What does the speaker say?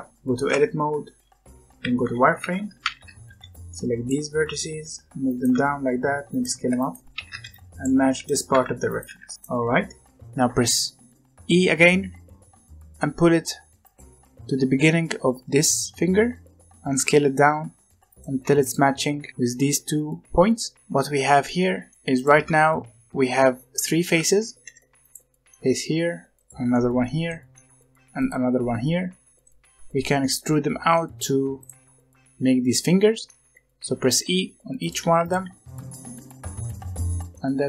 go to edit mode, then go to wireframe, select these vertices, move them down like that, maybe scale them up, and match this part of the reference. Alright, now press E again and pull it to the beginning of this finger and scale it down until it's matching with these 2 points. What we have here is right now we have 3 faces, face here, another one here, and another one here. We can extrude them out to make these fingers, so press E on each one of them and then